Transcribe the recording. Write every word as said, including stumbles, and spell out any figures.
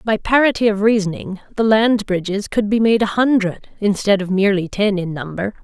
By parity of reasoning, the land bridges could be made a hundred instead of merely ten in number.